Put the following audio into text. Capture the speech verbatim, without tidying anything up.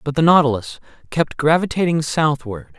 But the Nautilus kept gravitating southward,